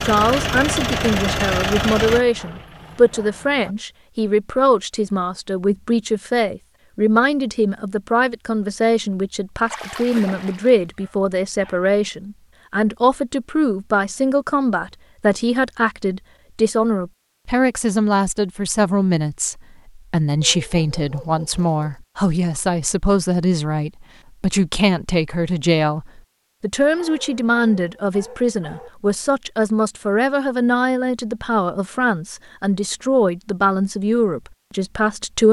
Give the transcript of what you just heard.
Charles answered the English herald with moderation, but to the French he reproached his master with breach of faith, reminded him of the private conversation which had passed between them at Madrid before their separation, and offered to prove by single combat that he had acted dishonourably. Paroxysm lasted for several minutes, and then she fainted once more. "Oh yes, I suppose that is right, but you can't take her to jail." The terms which he demanded of his prisoner were such as must forever have annihilated the power of France and destroyed the balance of Europe, which has passed to